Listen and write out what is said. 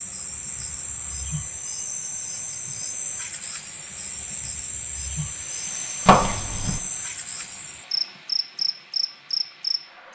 (no speech)